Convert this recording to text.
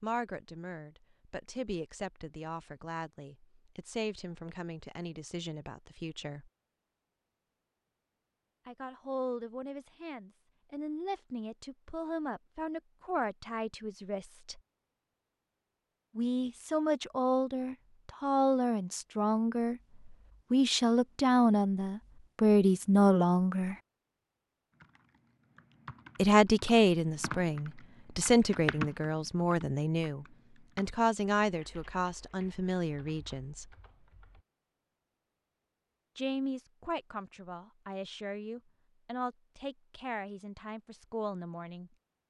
Margaret demurred, but Tibby accepted the offer gladly. It saved him from coming to any decision about the future. I got hold of one of his hands, and then lifting it to pull him up, found a cord tied to his wrist. We, so much older, taller and stronger, we shall look down on the birdies no longer. It had decayed in the spring, disintegrating the girls more than they knew, and causing either to accost unfamiliar regions. Jamie's quite comfortable, I assure you, and I'll take care he's in time for school in the morning.